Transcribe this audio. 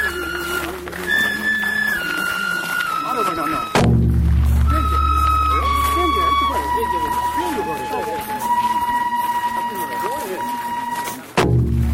(no speech)